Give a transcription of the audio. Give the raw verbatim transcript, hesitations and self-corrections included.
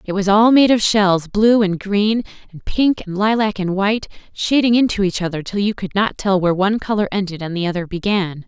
It was all made of shells, blue and green, and pink and lilac and white, shading into each other till you could not tell where one color ended and the other began.